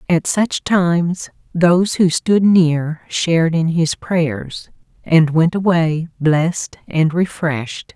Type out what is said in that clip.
At such times, those who stood near shared in his prayers, and went away blessed and refreshed.